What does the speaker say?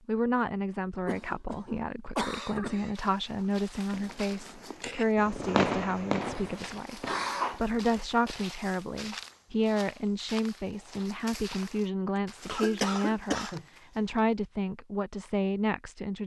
We were not an exemplary couple, he added quickly, glancing at Natasha and noticing on her face curiosity as to how he would speak of his wife. But her death shocked me terribly. Pierre, in shamefaced and happy confusion, glanced occasionally at her, and tried to think what to say next to introduce